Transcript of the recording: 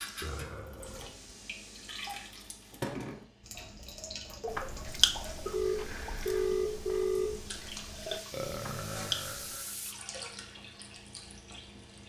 (no speech)